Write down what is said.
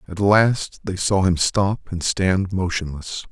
At last they saw him stop and stand motionless.